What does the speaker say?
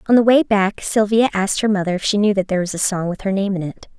On the way back, Sylvia asked her mother if she knew that there was a song with her name in it.